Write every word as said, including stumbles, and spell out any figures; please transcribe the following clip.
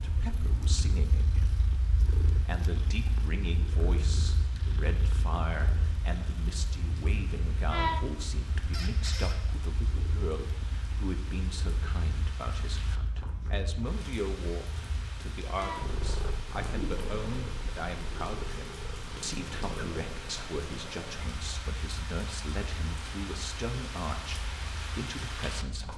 Pepper was singing again, and the deep ringing voice, the red fire, and the misty waving gown all seemed to be mixed up with the little girl who had been so kind about his cut. As Modio walked to the arbors, I can but own that I am proud of him. Perceived how correct were his judgments when his nurse led him through a stone arch into the presence of